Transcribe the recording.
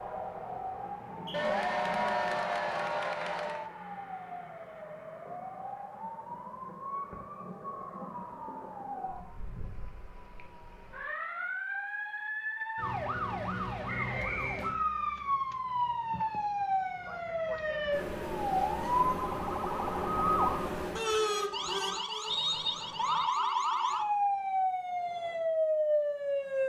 (no speech)